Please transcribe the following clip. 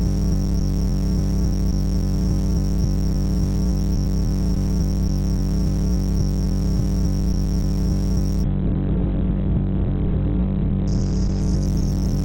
(no speech)